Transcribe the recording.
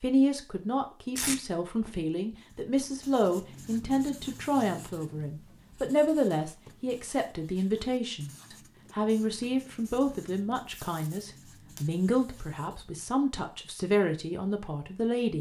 Phineas could not keep himself from feeling that Mrs. Lowe intended to triumph over him, but nevertheless he accepted the invitation, having received from both of them much kindness, mingled perhaps with some touch of severity on the part of the lady.